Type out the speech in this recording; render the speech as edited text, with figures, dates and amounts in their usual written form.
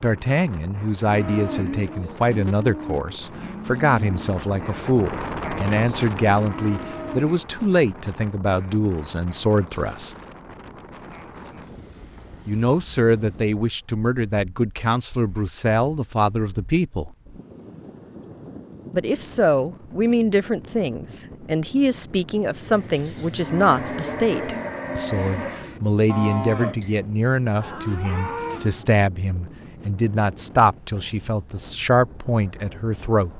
D'Artagnan, whose ideas had taken quite another course, forgot himself like a fool, and answered gallantly that it was too late to think about duels and sword thrusts. "You know, sir, that they wished to murder that good Councillor Broussel, the father of the people." "But if so, we mean different things, and he is speaking of something which is not a state." Sword, Milady endeavored to get near enough to him to stab him, and did not stop till she felt the sharp point at her throat.